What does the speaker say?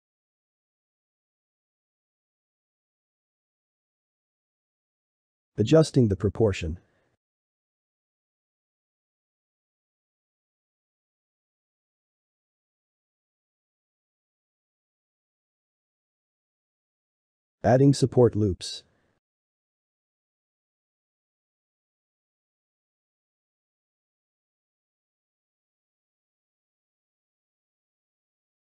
Adjusting the proportion. Adding support loops.